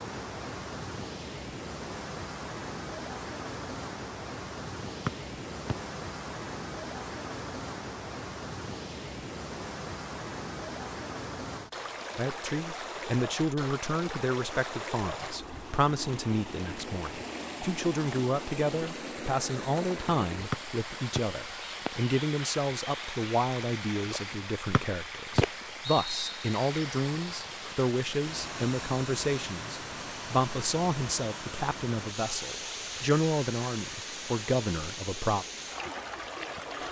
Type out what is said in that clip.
That tree, and the children returned to their respective farms, promising to meet the next morning. The two children grew up together, passing all their time with each other, and giving themselves up to the wild ideas of their different characters. Thus, in all their dreams, their wishes, and their conversations, Vampa saw himself the captain of a vessel, general of an army, or governor of a province.